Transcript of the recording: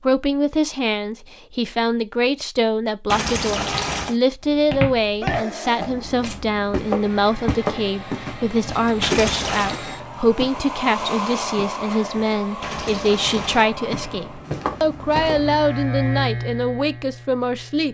Groping with his hands, he found the great stone that blocked the door, lifted it away, and sat himself down in the mouth of the cave with his arms stretched out, hoping to catch Odysseus and his men if they should try to escape. "Now cry aloud in the night and awake us from our sleep,"